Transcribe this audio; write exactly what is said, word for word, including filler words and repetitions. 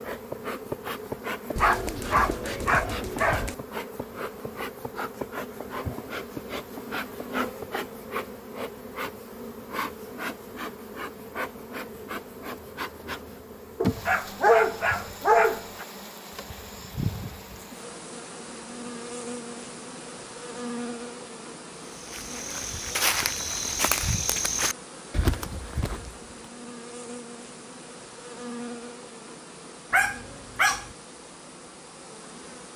(no speech)